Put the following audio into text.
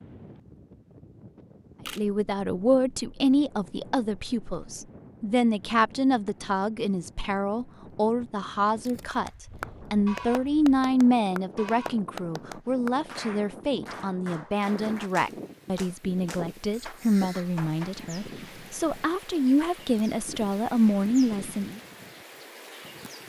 without a word to any of the other pupils. Then the captain of the tug, in his peril, ordered the hawser cut, and 39 men of the wrecking crew were left to their fate on the abandoned wreck. "Studies be neglected," her mother reminded her. "So after you have given Estrella a morning lesson,